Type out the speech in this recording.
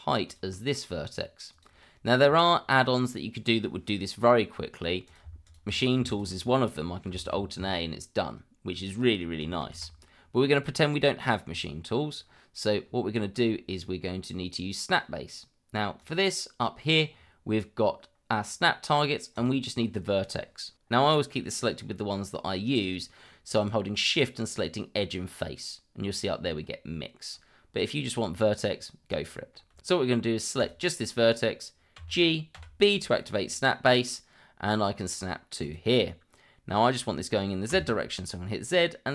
height as this vertex. Now there are add-ons that you could do that would do this very quickly. Machine Tools is one of them. I can just Alt and A and it's done, which is really, really nice. But we're going to pretend we don't have Machine Tools. So what we're going to do is we're going to need to use Snapbase. Now for this, up here, we've got our snap targets and we just need the vertex. Now I always keep this selected with the ones that I use. So I'm holding Shift and selecting Edge and Face. And you'll see up there we get Mix. But if you just want vertex, go for it. So what we're going to do is select just this vertex, G, B to activate Snapbase, and I can snap to here. Now I just want this going in the Z direction, so I'm going to hit Z and